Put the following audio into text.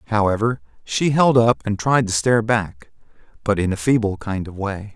However, she held up and tried to stare back, but in a feeble kind of way.